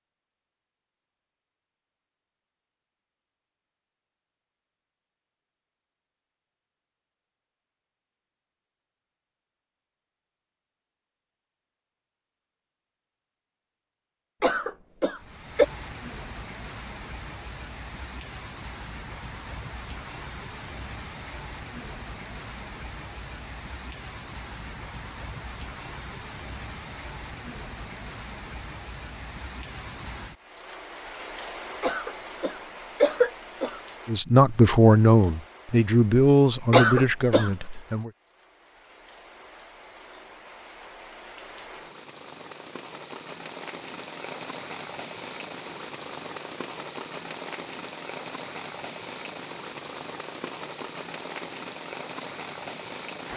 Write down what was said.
Was not before known. They drew bills on the British government and were